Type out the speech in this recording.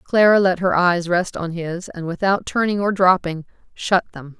Clara let her eyes rest on his, and without turning or dropping, shut them.